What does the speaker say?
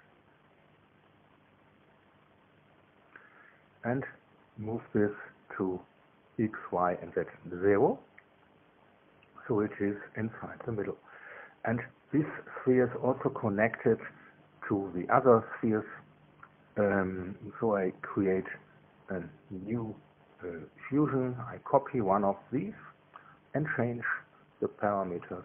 and move this to x, y, and z 0, so it is inside the middle. And this sphere is also connected to the other spheres, so I create a new fusion. I copy one of these and change the parameters